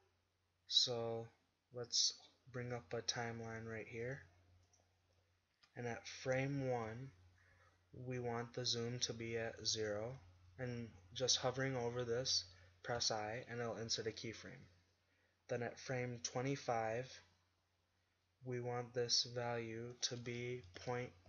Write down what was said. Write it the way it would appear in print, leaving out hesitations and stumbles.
So let's bring up a timeline right here. And at frame 1, we want the zoom to be at 0. And just hovering over this, press I, and it'll insert a keyframe. Then at frame 25, we want this value to be 0.1